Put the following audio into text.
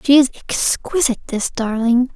She is exquisite, this darling.